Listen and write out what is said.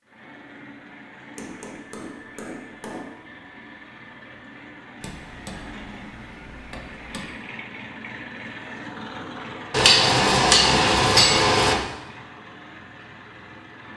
(no speech)